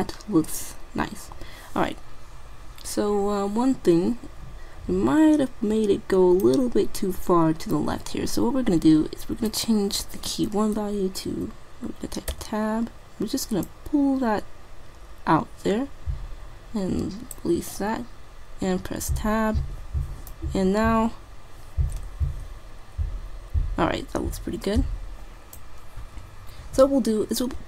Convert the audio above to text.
that looks nice. Alright, so one thing, we might have made it go a little bit too far to the left here. So what we're going to do is we're going to change the key 1 value to, we're going to type tab. We're just going to pull that out there and release that and press tab. And now, alright, that looks pretty good. So what we'll do is we'll